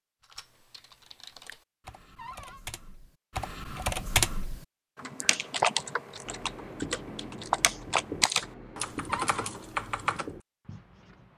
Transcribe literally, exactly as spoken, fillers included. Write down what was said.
(no speech)